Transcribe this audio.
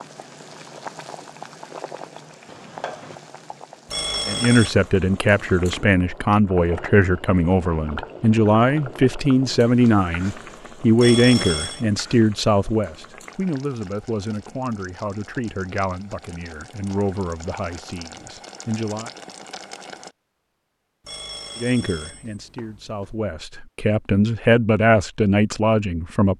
Intercepted and captured a Spanish convoy of treasure coming overland. In July 1579, he weighed anchor and steered southwest. Queen Elizabeth was in a quandary how to treat her gallant buccaneer and rover of the high seas. In July, anchor and steered southwest. Captains had but asked a night's lodging from a